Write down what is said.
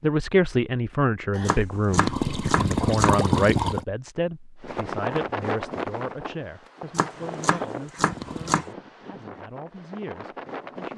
There was scarcely any furniture in the big room. In the corner on the right was a bedstead. Beside it, nearest the door, a chair. Hasn't had all these years.